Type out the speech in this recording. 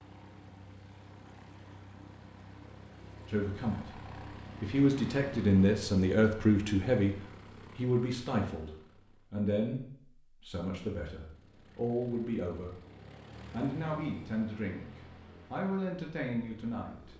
to overcome it. If he was detected in this and the earth proved too heavy, he would be stifled, and then, so much the better. All would be over. And now eat and drink. I will entertain you tonight.